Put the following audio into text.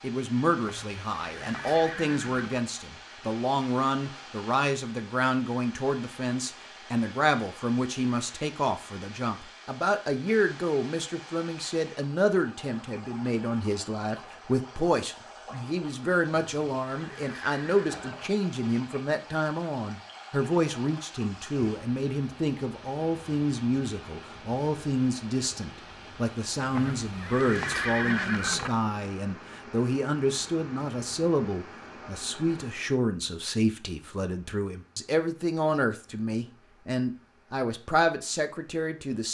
It was murderously high, and all things were against him. The long run, the rise of the ground going toward the fence, and the gravel from which he must take off for the jump. About a year ago, Mr. Fleming said another attempt had been made on his life with poison. He was very much alarmed, and I noticed a change in him from that time on. Her voice reached him, too, and made him think of all things musical, all things distant, like the sounds of birds falling from the sky, and though he understood not a syllable, a sweet assurance of safety flooded through him. It was everything on earth to me, and I was private secretary to the